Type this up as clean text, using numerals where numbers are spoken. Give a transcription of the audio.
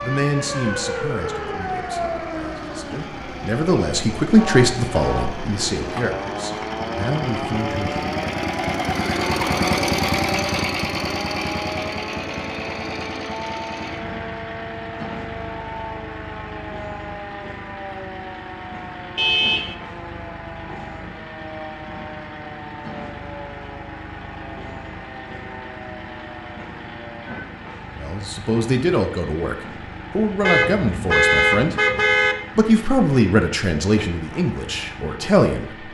The man seemed surprised at the meetings. Nevertheless, he quickly traced the following in the same characters. Now we come to the suppose they did all go to work. Who would run our government for us, my friend? But you've probably read a translation into English or Italian.